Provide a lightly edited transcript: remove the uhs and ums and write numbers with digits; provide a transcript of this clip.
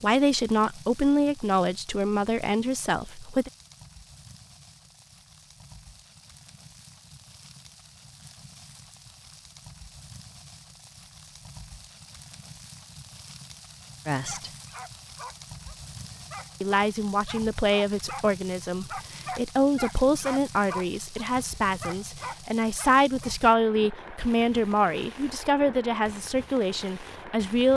why they should not openly acknowledge to her mother and herself with rest. It lies in watching the play of its organism. It owns a pulse in its arteries, it has spasms, and I side with the scholarly Commander Maury, who discovered that it has a circulation as real